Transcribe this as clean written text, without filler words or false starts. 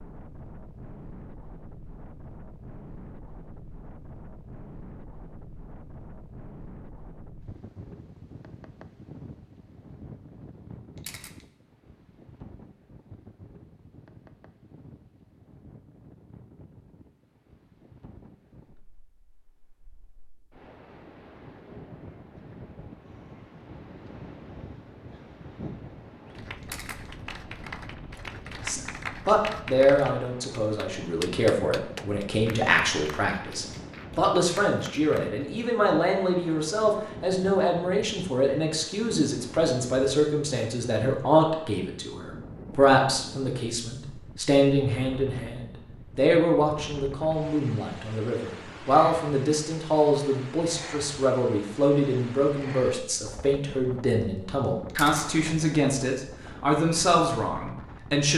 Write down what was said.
But there, I don't suppose I should really care for it when it came to actual practice. Thoughtless friends jeer at it, and even my landlady herself has no admiration for it and excuses its presence by the circumstances that her aunt gave it to her. Perhaps from the casement, standing hand in hand, they were watching the calm moonlight on the river, while from the distant halls the boisterous revelry floated in broken bursts of faint-heard din and tumult. Constitutions against it are themselves wrong, and should